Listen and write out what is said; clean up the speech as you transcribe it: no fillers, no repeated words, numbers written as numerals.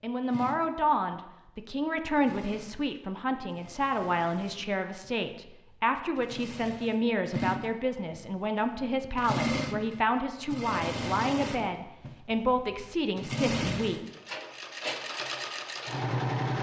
And when the morrow dawned, the King returned with his suite from hunting and sat awhile in his chair of estate; after which he sent the Emirs about their business and went up to his palace, where he found his two wives lying abed and both exceeding sick and weak.